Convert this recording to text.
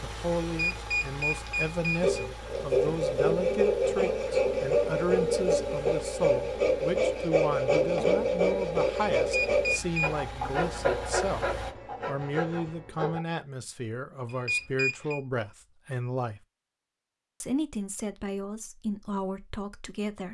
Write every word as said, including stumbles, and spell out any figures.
the holiest and most evanescent of those delicate traits and utterances of the soul, which to one who does not know of the highest seem like bliss itself, or merely the common atmosphere of our spiritual breath and life. Anything said by us in our talk together